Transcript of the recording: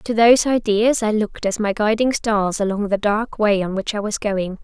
To those ideas I looked as my guiding stars along the dark way on which I was going.